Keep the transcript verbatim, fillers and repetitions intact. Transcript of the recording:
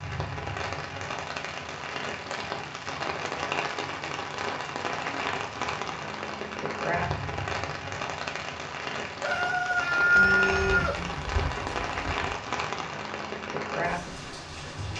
Crap. Crap.